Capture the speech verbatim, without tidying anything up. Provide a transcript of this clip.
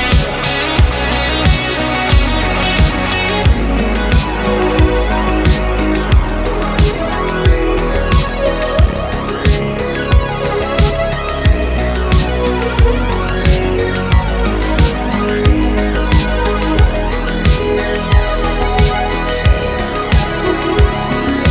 (no speech)